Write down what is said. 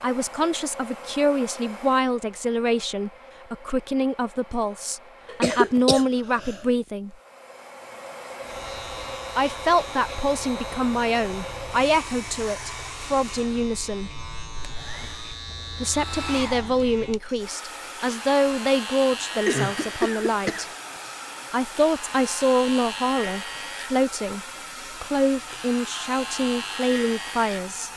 I was conscious of a curiously wild exhilaration, a quickening of the pulse, an abnormally rapid breathing. I felt that pulsing become my own. I echoed to it, throbbed in unison. Perceptibly their volume increased, as though they gorged themselves upon the light. I thought I saw Norhala, floating, clothed in shouting, flailing fires.